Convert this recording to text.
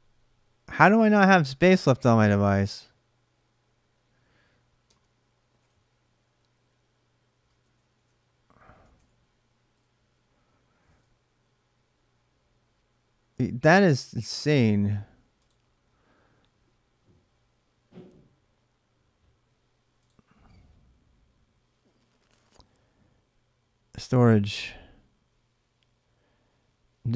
How do I not have space left on my device? That is insane. Storage.